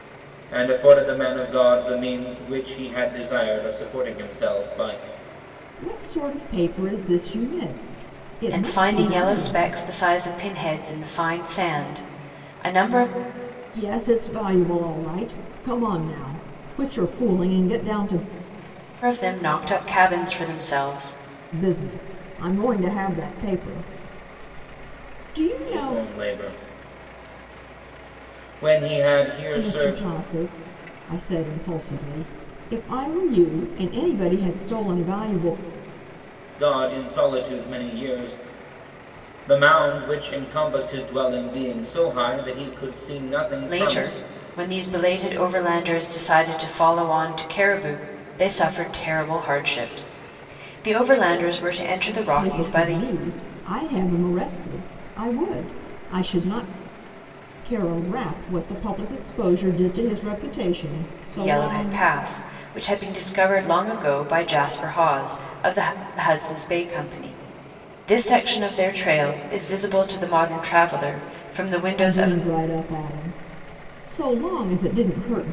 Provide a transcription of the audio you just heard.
and afforded the man of God the means which he had desired of supporting himself by. What sort of paper is this you miss? And finding yellow specks the size of pinheads in the fine sand, a number of... Yes, it's valuable, all right. Come on now. Quit your fooling and get down to... of them knocked up cabins for themselves. Business. I'm going to have that paper. Do you know... His own labor. When he had here served... Mr. Tosley, I said impulsively, if I were you and anybody had stolen valuable... God in solitude many years, the mound which encompassed his dwelling being so high that he could see nothing later, from it. When these belated overlanders decided to follow on to Caribou, they suffered terrible hardships. The overlanders were to enter the Rockies by the... I'd have them arrested. I would. I should not care a rap what the public exposure did to his reputation. So Yellowhead Pass, which had been discovered long ago by Jasper Hawes of the Hudson's Bay Company. This section of their trail is visible to the modern traveler from the windows of... right up at him. So long as it didn't hurt